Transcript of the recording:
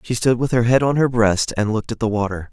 She stood with her head on her breast and looked at the water.